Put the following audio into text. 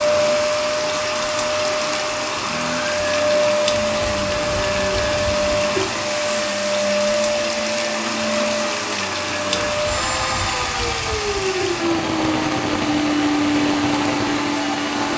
(no speech)